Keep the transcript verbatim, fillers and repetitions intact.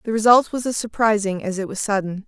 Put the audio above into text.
The result was as surprising as it was sudden.